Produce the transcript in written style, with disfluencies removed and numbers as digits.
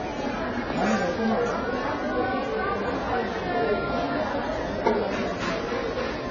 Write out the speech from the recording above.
(no speech)